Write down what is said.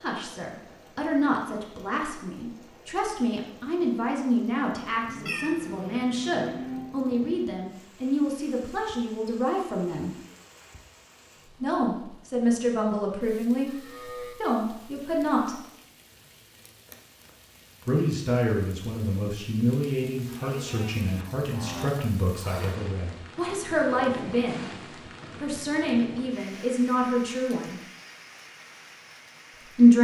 Hush, sir. Utter not such blasphemy. Trust me, I'm advising you now to act as a sensible man should. Only read them, and you will see the pleasure you will derive from them. No, said Mr. Bumble approvingly. No, you could not. Brodie's Diary is one of the most humiliating, heart-searching, and heart-instructing books I ever read. What has her life been? Her surname, even, is not her true one.